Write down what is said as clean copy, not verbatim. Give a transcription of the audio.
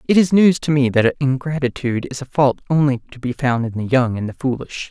It is news to me that ingratitude is a fault only to be found in the young and the foolish.